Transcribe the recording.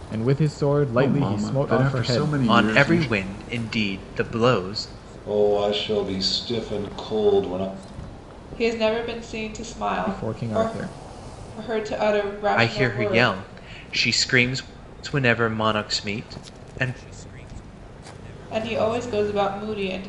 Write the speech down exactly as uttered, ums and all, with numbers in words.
And with his sword lightly oh, he smote off her head. So on every years, wind, indeed, the blows. Oh, I shall be stiff and cold when I... He has never been seen to smile. Before King Arthur. Or heard to utter rational I hear her word. Yell. She screams whenever monarchs meet. And... And he always goes about moody and